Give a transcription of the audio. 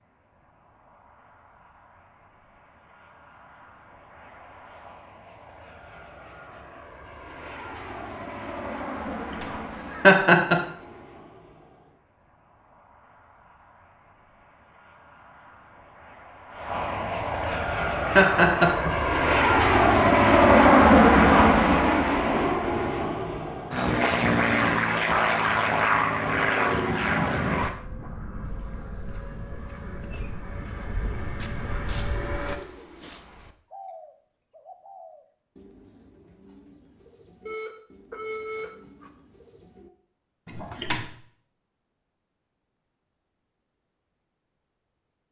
(no speech)